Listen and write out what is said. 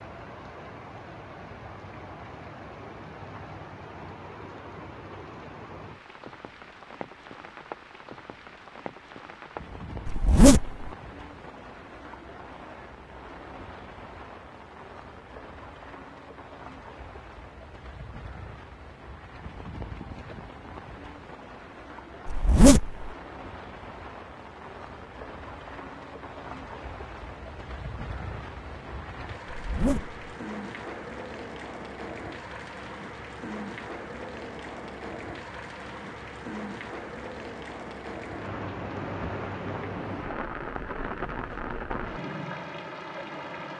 (no speech)